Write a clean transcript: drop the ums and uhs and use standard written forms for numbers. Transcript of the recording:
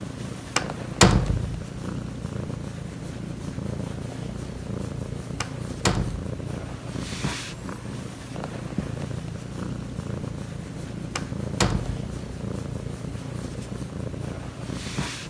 (no speech)